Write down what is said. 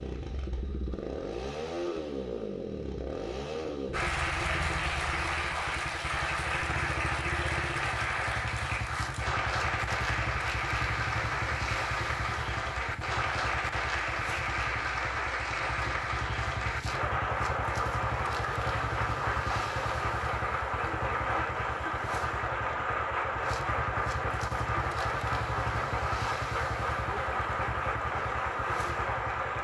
(no speech)